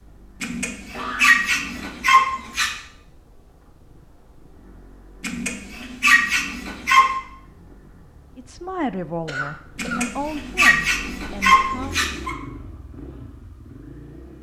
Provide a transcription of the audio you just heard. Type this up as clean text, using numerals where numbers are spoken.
It's my revolver, an old friend, and